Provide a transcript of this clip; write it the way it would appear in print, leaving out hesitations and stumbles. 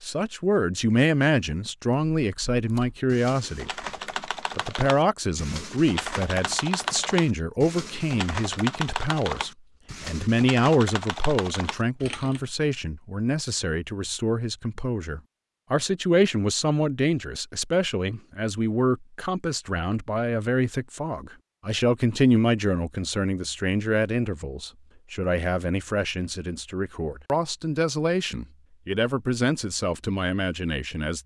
Such words, you may imagine, strongly excited my curiosity. But the paroxysm of grief that had seized the stranger overcame his weakened powers, and many hours of repose and tranquil conversation were necessary to restore his composure. Our situation was somewhat dangerous, especially as we were compassed round by a very thick fog. I shall continue my journal concerning the stranger at intervals, should I have any fresh incidents to record. Frost and desolation. It ever presents itself to my imagination as